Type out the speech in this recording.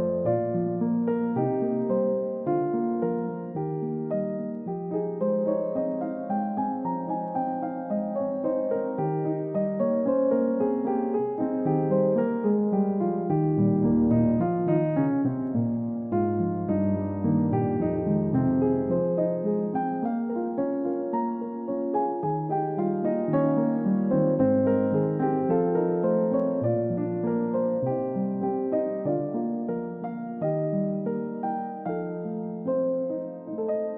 (no speech)